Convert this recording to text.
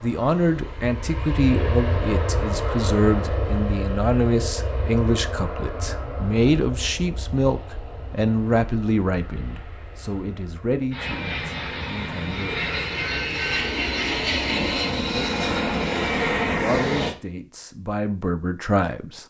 The honoured antiquity of it is preserved in the anonymous English couplet, made of sheep's milk and rapidly ripened, so it is ready to eat when tender. Waterless dates by Berber tribes.